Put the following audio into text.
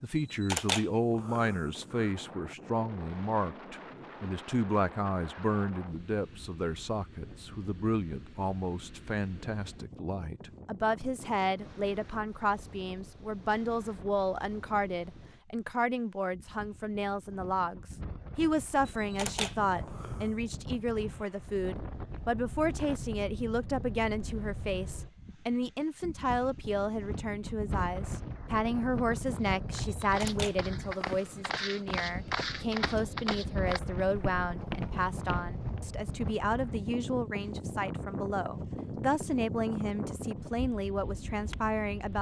The features of the old miner's face were strongly marked, and his two black eyes burned in the depths of their sockets with a brilliant, almost fantastic light. Above his head, laid upon crossbeams, were bundles of wool uncarded, and carding boards hung from nails in the logs. He was suffering, as she thought, and reached eagerly for the food, but before tasting it, he looked up again into her face, and the infantile appeal had returned to his eyes. Patting her horse's neck, she sat and waited until the voices drew nearer, came close beneath her as the road wound, and passed on, as to be out of the usual range of sight from below, thus enabling him to see plainly what was transpiring about